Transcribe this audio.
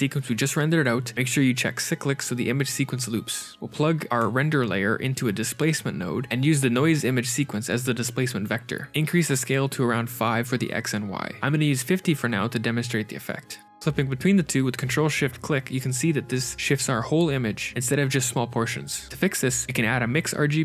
sequence we just rendered out, make sure you check cyclic so the image sequence loops. We'll plug our render layer into a displacement node and use the noise image sequence as the displacement vector. Increase the scale to around 5 for the X and Y. I'm going to use 50 for now to demonstrate the effect. Flipping between the two with Ctrl-Shift-Click, you can see that this shifts our whole image instead of just small portions. To fix this, we can add a mix RGB